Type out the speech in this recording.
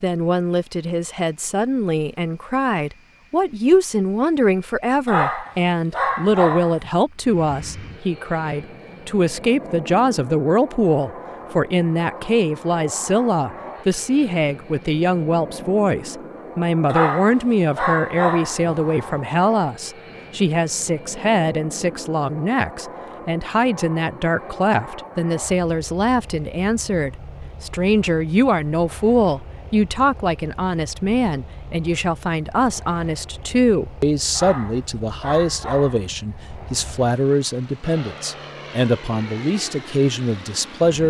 Then one lifted his head suddenly and cried, "What use in wandering forever?" And, "Little will it help to us," he cried, "to escape the jaws of the whirlpool, for in that cave lies Scylla, the sea hag with the young whelp's voice. My mother warned me of her ere we sailed away from Hellas. She has 6 heads and 6 long necks, and hides in that dark cleft." Then the sailors laughed and answered, "Stranger, you are no fool. You talk like an honest man, and you shall find us honest too." Raised suddenly to the highest elevation his flatterers and dependents, and upon the least occasion of displeasure